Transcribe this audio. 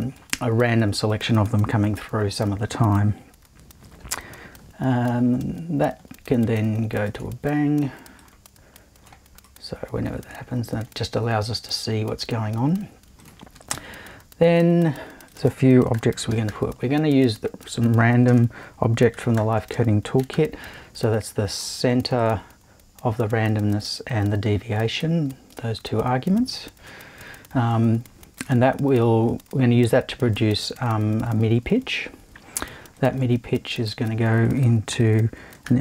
a random selection of them coming through some of the time. That can then go to a bang. So whenever that happens, that just allows us to see what's going on. Then there's a few objects we're going to put. We're going to use some random object from the Live Coding Toolkit. So that's the center of the randomness and the deviation, those two arguments. And that we're going to use that to produce a MIDI pitch. That MIDI pitch is going to go into